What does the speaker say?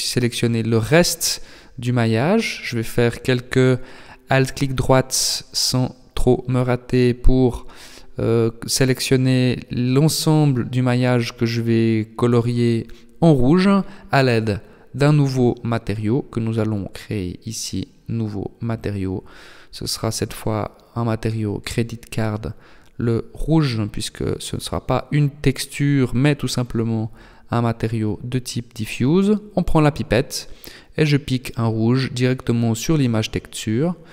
sélectionner le reste du maillage. Je vais faire quelques alt-clic droite sans trop me rater pour sélectionner l'ensemble du maillage que je vais colorier en rouge à l'aide d'un nouveau matériau que nous allons créer ici. Nouveau matériau, ce sera cette fois un matériau Credit Card, le rouge, puisque ce ne sera pas une texture mais tout simplement un matériau de type diffuse. On prend la pipette et je pique un rouge directement sur l'image texture.